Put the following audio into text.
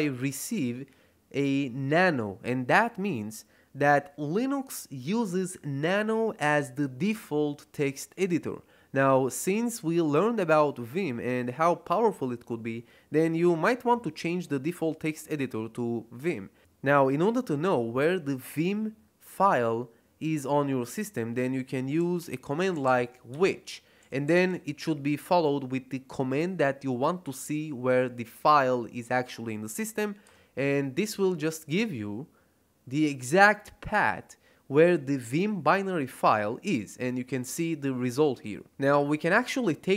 I receive a nano, and that means that Linux uses Nano as the default text editor. Now, since we learned about Vim and how powerful it could be, then you might want to change the default text editor to Vim. Now, in order to know where the Vim file is on your system, then you can use a command like which, and then it should be followed with the command that you want to see where the file is actually in the system, and this will just give you the exact path where the Vim binary file is, and you can see the result here. Now we can actually take